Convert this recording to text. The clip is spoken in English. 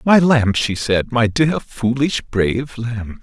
"My lamb," she said, "my dear, foolish, brave lamb."